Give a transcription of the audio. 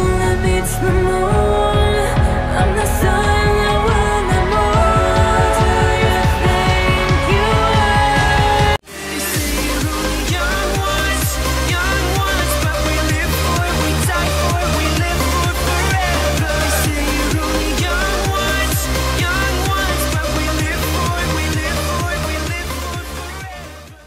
(no speech)